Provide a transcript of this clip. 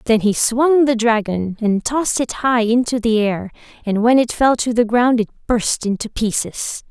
Then he swung the dragon and tossed it high into the air, and when it fell to the ground it burst into pieces.